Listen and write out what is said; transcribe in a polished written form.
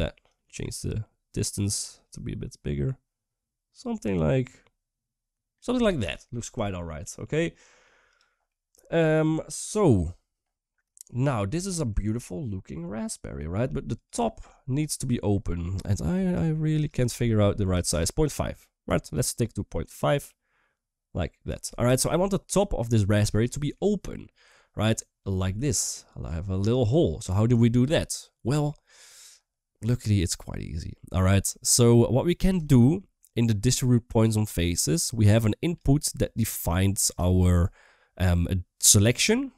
that. Change the distance to be a bit bigger. Something like that. Looks quite alright, okay? So now this is a beautiful looking raspberry, right? But the top needs to be open, and I really can't figure out the right size. 0.5, right? Let's stick to 0.5, like that. All right, so I want the top of this raspberry to be open, right? Like this. I have a little hole. So how do we do that? Well, luckily it's quite easy. All right, so what we can do in the distribute points on faces, we have an input that defines our selection,